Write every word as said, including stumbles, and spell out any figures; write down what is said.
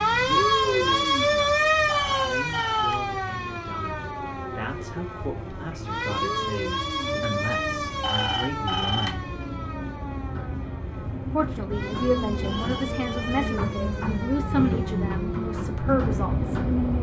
I love Kingdom Come. That's how Corpuscular got its name, unless I'm greatly wrong. Fortunately, as you have mentioned, one of his hands was messing with it, and he blew some of each of them, the most superb results.